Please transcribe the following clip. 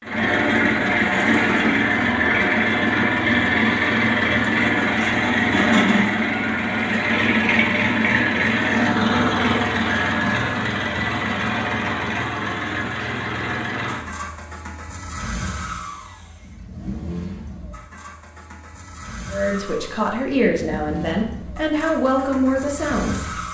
Words which caught her ears now and then, and how welcome were the sounds.